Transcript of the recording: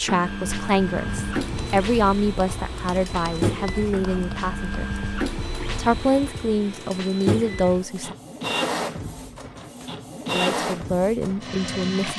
track was clangorous. Every omnibus that clattered by was heavily laden with passengers. Tarpaulins gleamed over the knees of those who sat. The lights were blurred into a mist.